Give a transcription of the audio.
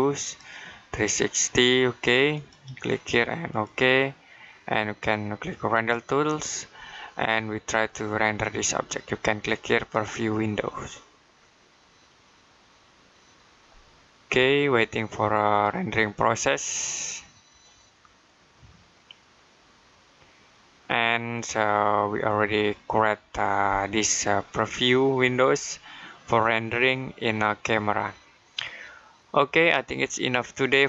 360. Okay, click here and okay, and you can click render tools and we try to render this object. You can click here for view windows. Okay, waiting for a rendering process. And so we already create this preview windows for rendering in a camera. Okay, I think it's enough today